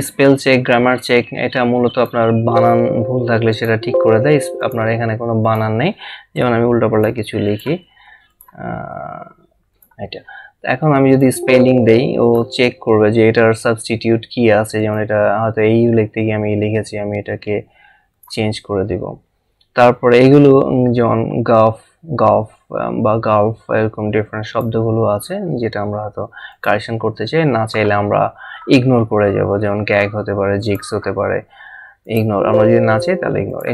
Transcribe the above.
Spell check, grammar check, এটা মূলত আপনার বানান ভুল থাকলে সেটা ঠিক করে দেয়। আপনার এখানে কোনো বানান নেই, যেমন আমি উল্টাপাল্টা কিছু লিখি এটা। এখন আমি যদি স্পেলিং দেই, ও চেক করবে যে এটার সাবস্টিটিউট কি আছে। যেমন এটা হয়তো এই লিখতে গিয়ে আমি লিখেছি, আমি এটাকে চেঞ্জ করে দেব। তারপরে এইগুলো যেমন গাফ, গফ বা গালফ, এরকম ডিফারেন্ট শব্দগুলো আছে যেটা আমরা হয়তো কারেকশন করতে চাই, না চাইলে আমরা ইগনোর করে যাব। যেমন গ্যাগ হতে পারে, জিক্স হতে পারে, ইগনোর। আমরা যদি না চাই তাহলে ইগনোর।